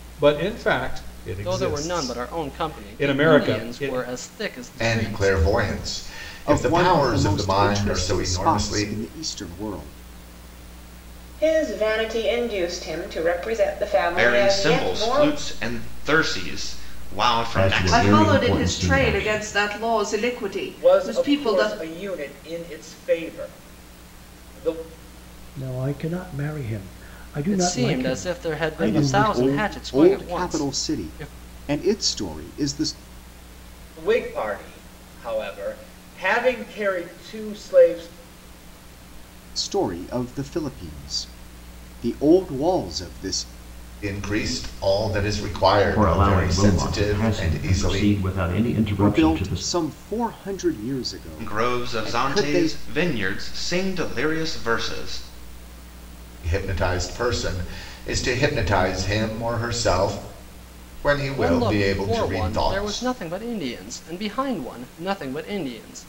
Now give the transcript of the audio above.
But in fact, it exists. Though there were none but our own company, in America, were as thick as the streets. And clairvoyance. If the powers of the mind are so enormously in the Eastern world. His vanity induced him to represent the family as cymbals, flutes, and thyrses, wound from next. I followed in his train against that law's iniquity. Was people that a unit in its favor. No, I cannot marry him. I do not like him. It seemed as if there had been 1,000 hatchets going at once. Capital city, and its story is this. The Whig Party, however, having carried 2 slaves. Story of the Philippines. The old walls of this increased all that is required for allowing very sensitive and easily without any interruption to the some 400 years ago. Groves of Zante's vineyards sing delirious verses. A hypnotized person is to hypnotize him or herself when he will be able to read thoughts. There was nothing but Indians, and behind one, nothing but Indians.